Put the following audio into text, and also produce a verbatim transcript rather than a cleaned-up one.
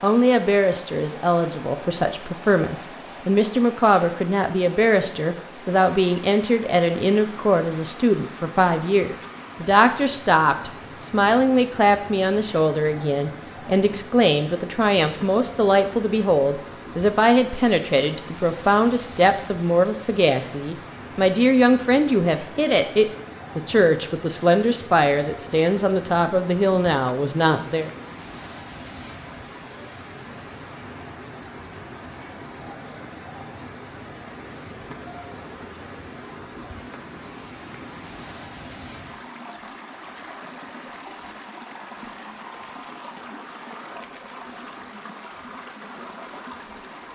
Only a barrister is eligible for such preferments, and Mister Micawber could not be a barrister without being entered at an Inn of Court as a student for five years. The doctor stopped, smilingly clapped me on the shoulder again, and exclaimed with a triumph most delightful to behold, as if I had penetrated to the profoundest depths of mortal sagacity, "My dear young friend, you have hit it! It—" The church with the slender spire that stands on the top of the hill now was not there.